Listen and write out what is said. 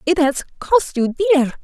It has cost you dear.